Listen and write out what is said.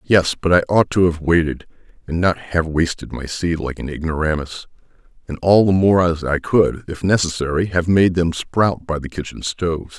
Yes, but I ought to have waited, and not have wasted my seed like an ignoramus, and all the more as I could, if necessary, have made them sprout by the kitchen stoves.